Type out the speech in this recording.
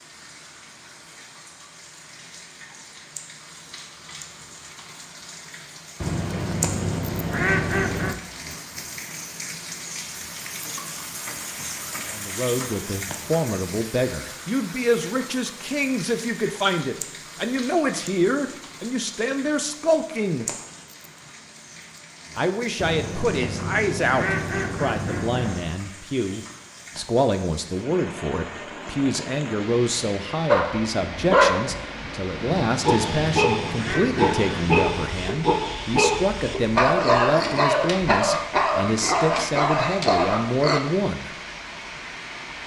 Road with the formidable beggar. You'd be as rich as kings if you could find it. And you know it's here, and you stand there skulking. I wish I had put his eyes out, cried the blind man, Pew. Squalling was the word for it. Pew's anger rose so high at these objections, till at last, his passion completely taking the upper hand, he struck at them right and left in his blindness, and his stick sounded heavily on more than one.